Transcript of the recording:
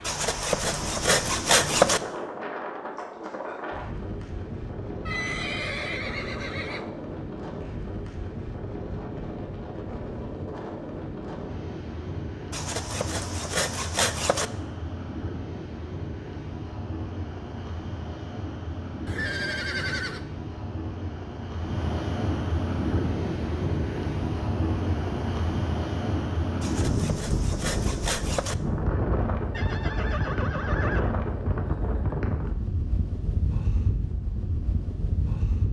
(no speech)